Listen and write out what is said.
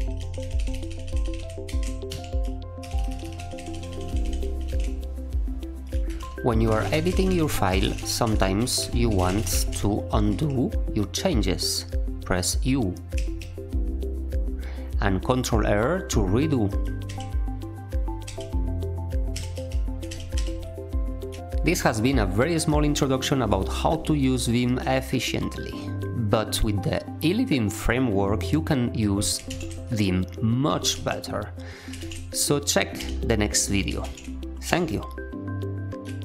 When you are editing your file, sometimes you want to undo your changes. Press U and Ctrl-R to redo. This has been a very small introduction about how to use Vim efficiently, but with the EasyVim framework you can use Vim much better. So check the next video. Thank you.